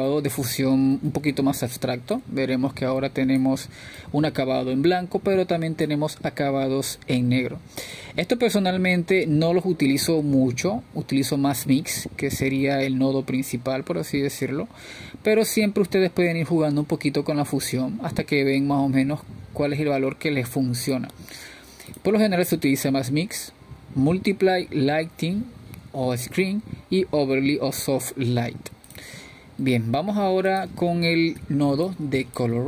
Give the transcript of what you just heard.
de fusión un poquito más abstracto. Veremos que ahora tenemos un acabado en blanco, pero también tenemos acabados en negro. Esto personalmente no los utilizo mucho, utilizo más mix, que sería el nodo principal, por así decirlo, pero siempre ustedes pueden ir jugando un poquito con la fusión hasta que ven más o menos cuál es el valor que les funciona. Por lo general se utiliza más mix, multiply, lighting o screen y overlay o soft light. Bien, vamos ahora con el nodo de color.